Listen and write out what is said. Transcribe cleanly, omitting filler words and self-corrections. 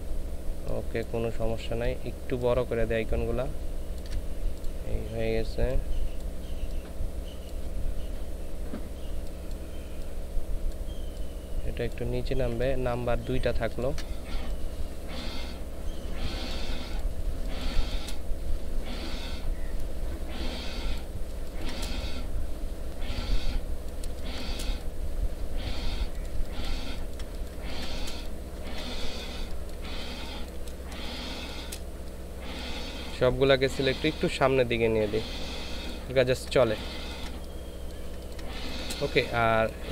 ওকে, কোনো সমস্যা নাই, একটু বড় করে দেয় আইকনগুলা। এই হয়ে গেছে। এটা একটু নিচে নামবে, নাম্বার 2টা থাকলো। সবগুলাকে সিলেক্ট একটু সামনের দিকে নিয়ে দিই, এটা জাস্ট চলে। ওকে, আর